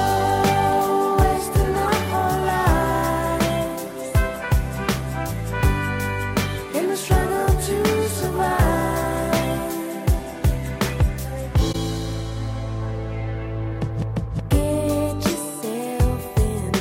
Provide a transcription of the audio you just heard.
(no speech)